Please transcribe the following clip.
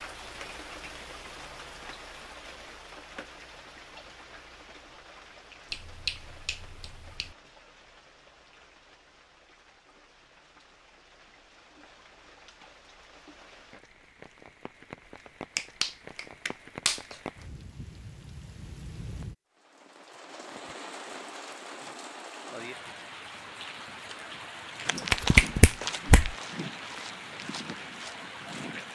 (no speech)